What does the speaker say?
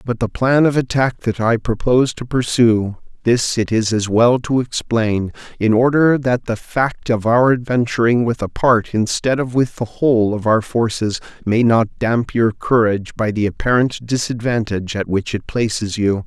But the plan of attack that I propose to pursue, this it is as well to explain, in order that the fact of our adventuring with a part instead of with the whole of our forces may not damp your courage by the apparent disadvantage at which it places you.